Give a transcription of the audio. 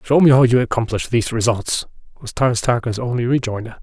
Show me how you accomplish these results, was Tars Tarka's only rejoinder.